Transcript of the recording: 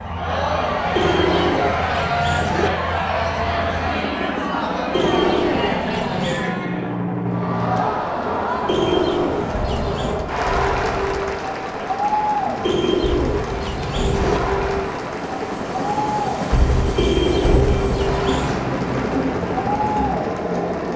(no speech)